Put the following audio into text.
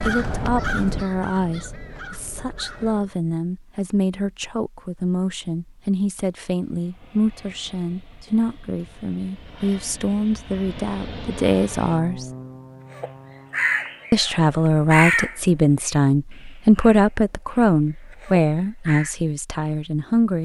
He looked up into her eyes, with such love in them as made her choke with emotion, and he said faintly, "Mutterchen, do not grieve for me. We have stormed the redoubt. The day is ours." The traveler arrived at Siebenstein and put up at the Krone, where, as he was tired and hungry,